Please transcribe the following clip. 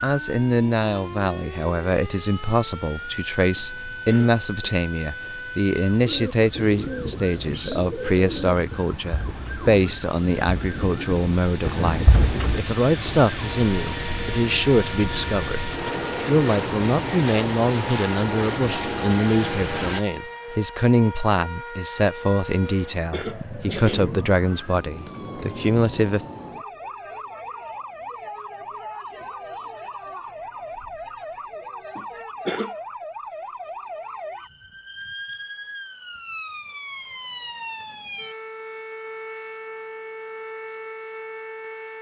As in the Nile Valley, however, it is impossible to trace in Mesopotamia the initiatory stages of prehistoric culture based on the agricultural mode of life. If the right stuff is in you, it is sure to be discovered. Your life will not remain long hidden under a bushel in the newspaper domain. His cunning plan is set forth in detail. He cut up the dragon's body. The cumulative